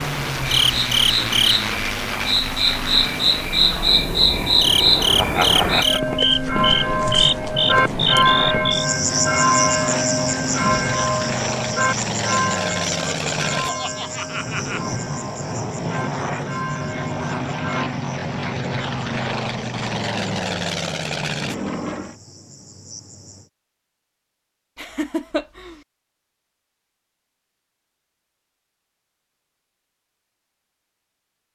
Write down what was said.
(no speech)